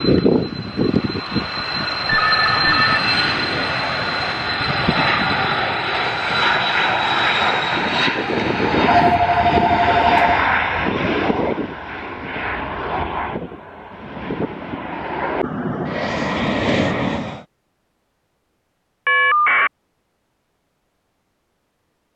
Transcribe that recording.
(no speech)